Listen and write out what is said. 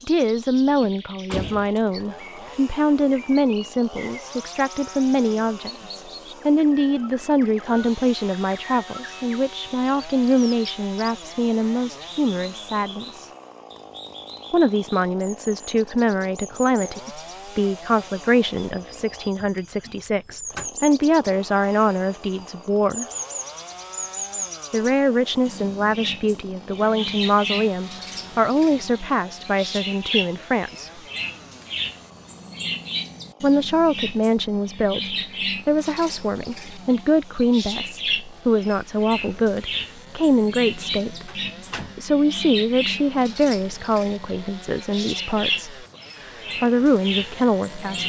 'Tis a melancholy of mine own, compounded of many simples, extracted from many objects, and indeed the sundry contemplation of my travels, in which my often rumination wraps me in a most humorous sadness. One of these monuments is to commemorate a calamity, the conflagration of 1666, and the others are in honor of deeds of war. The rare richness and lavish beauty of the Wellington Mausoleum are only surpassed by a certain tomb in France. When the Charlcote Mansion was built, there was a housewarming, and good Queen Bess, who was not so awful good, came in great state. So we see that she had various calling acquaintances in these parts. Are the ruins of Kenilworth Castle.